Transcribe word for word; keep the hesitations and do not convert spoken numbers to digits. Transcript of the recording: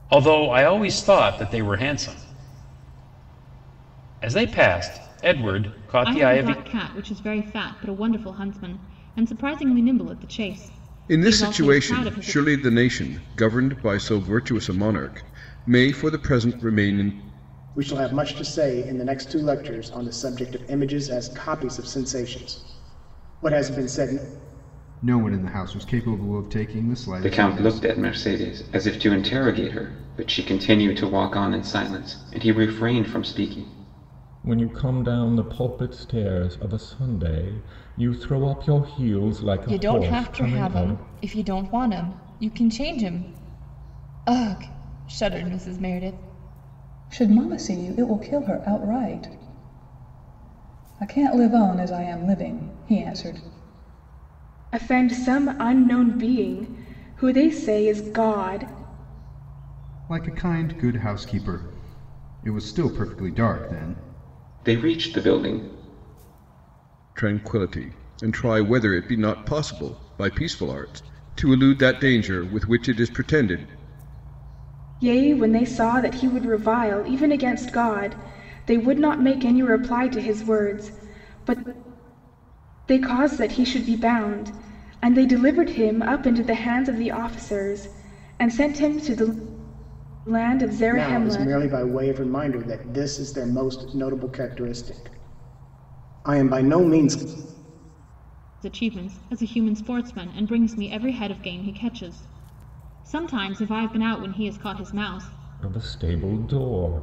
although I always thought that they were handsome. As they passed, Edward caught I the eye of a black cat, which was very fat but a wonderful huntsman, and surprisingly nimble at the chase. In this situation, surely the nation, governed by so virtuous a monarch, may for the present remain in... We shall have much to say in the next two lectures on the subject of images as copies of sensations. What has been said... No one in the house was capable of taking the slightest... The Count looked at Mercedes as if to interrogate her, but she continued to walk on in silence, and he refrained from speaking. When you come down the pulpit stairs of a Sunday, you throw up your heels like a horse. You don't have to have him if you don't want him. You can change him. Ugh, shuddered Missus Meredith. Should Mama see you, it will kill her outright. I can't live on as I am living, he answered. Offend some unknown being, who they say is God. Like a kind, good housekeeper. It was still perfectly dark then. They reached the building. Tranquility, and try whether it be not possible, by peaceful arts, to elude that danger with which it is pretended. Yea, when they saw that he would revile even against God, they would not make any reply to his words, but they caused that he should be bound, and they delivered him up into the hands of the officers, and sent him to the land of Zarahemla. Now, it's merely by way of reminder that this is their most notable characteristic. I am by no means... achievements as a human sportsman, and brings me every head of game he catches. Sometimes, if I have been out when he has caught his mouse... Of a stable door,